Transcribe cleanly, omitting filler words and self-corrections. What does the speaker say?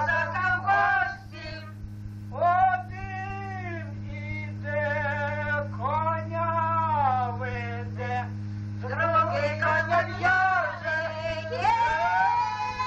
(no speech)